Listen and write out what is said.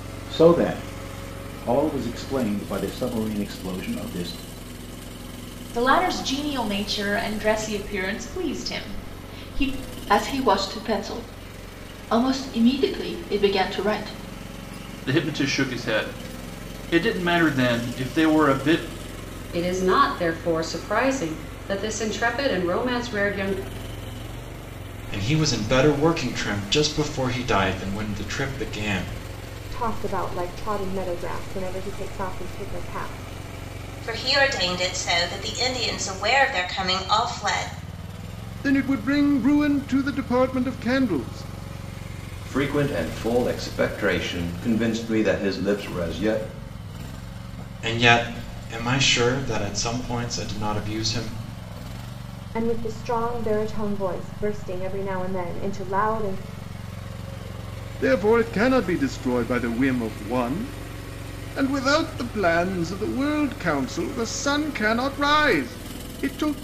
So then, all was explained by the submarine explosion of this. The latter's genial nature and dressy appearance pleased him. As he watched the pencil, almost immediately it began to write. The hypnotist shook his head. It didn't matter then if they were a bit... It is not, therefore, surprising that this intrepid and romance-reared young... And he was in better working trim just before he died than when the trip began. Tossed about like trodden meadow grass whenever he takes off his paper cap. For he ordained it so that the Indians, aware of their coming, all fled. Then it would bring ruin to the Department of Candles. Frequent and full expectoration convinced me that his lips were as yet. And yet, am I sure that at some points I did not abuse him? And with the strong baritone voice bursting every now and then into loud and... Therefore it cannot be destroyed by the whim of one. And without the plans of the World Council, the sun cannot rise. It took